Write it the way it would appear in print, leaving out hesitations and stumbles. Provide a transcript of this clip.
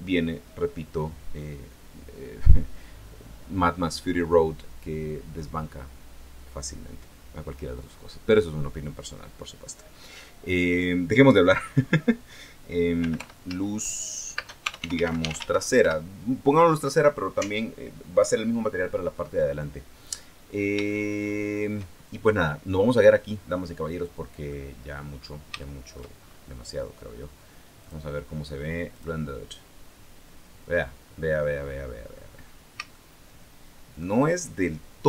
viene, repito, Mad Max Fury Road, que desbanca fácilmente a cualquiera de las dos cosas. Pero eso es una opinión personal, por supuesto. Dejemos de hablar. Luz, digamos, trasera. Pongamos luz trasera, pero también va a ser el mismo material para la parte de adelante. Y pues nada, nos vamos a quedar aquí, damas y caballeros, porque ya mucho, demasiado, creo yo. Vamos a ver cómo se ve rendered. Vea. No es del